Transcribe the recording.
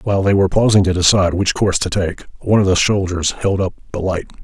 While they were pausing to decide which course to take, one of the soldiers held up the light.